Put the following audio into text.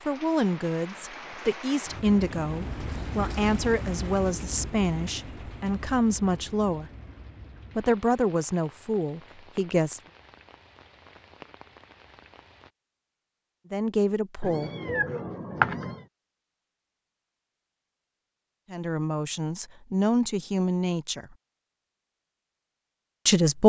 For woollen goods the East indigo will answer as well as the Spanish and comes much lower. But their brother was no fool. He guessed, then gave it a pull. Tender emotions known to human nature. It is